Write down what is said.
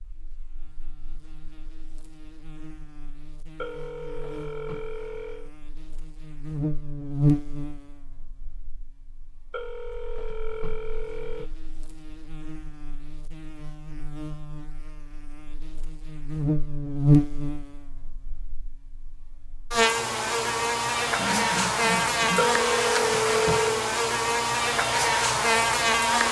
(no speech)